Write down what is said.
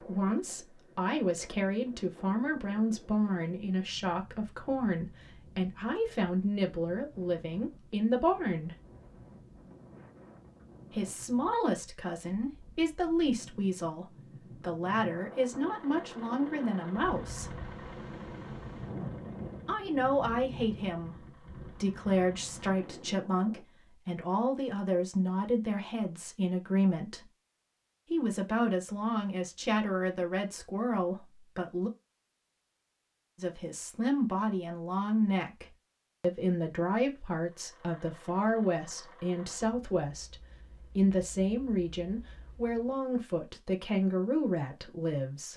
Once I was carried to Farmer Brown's barn in a shock of corn, and I found Nibbler living in the barn. His smallest cousin is the least weasel. The latter is not much longer than a mouse. I know I hate him, declared Striped Chipmunk, and all the others nodded their heads in agreement. He was about as long as Chatterer the Red Squirrel, but look of his slim body and long neck. Live in the dry parts of the far west and southwest, in the same region where Longfoot the kangaroo rat lives.